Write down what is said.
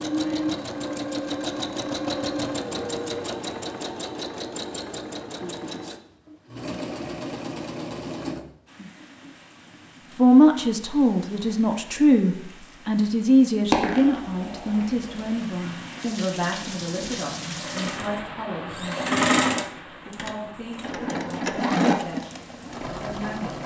For much is told that is not true, and it is easier to begin a fight than it is to end one. Then go back to the Lycidas and the slight hollows in the because these things are said. But remember,